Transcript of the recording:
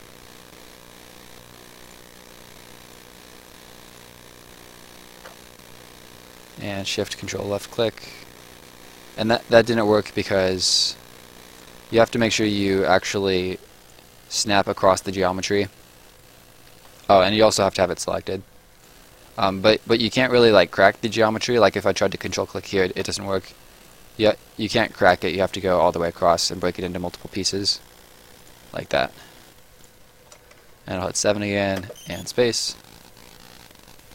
And shift control left click. And that didn't work because you have to make sure you actually snap across the geometry. Oh, and you also have to have it selected. But you can't really like crack the geometry. Like if I tried to control click here, it doesn't work. Yeah, you can't crack it. You have to go all the way across and break it into multiple pieces, like that. And I'll hit 7 again and space.